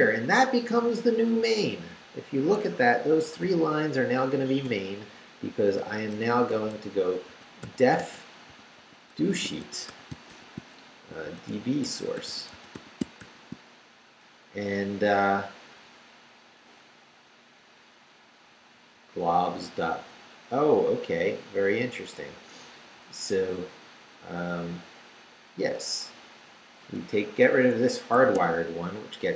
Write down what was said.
And that becomes the new main. If you look at that, those 3 lines are now going to be main because I am now going to go def do sheet db source. And globs. Oh, okay, very interesting. So, yes, we get rid of this hardwired one, which gets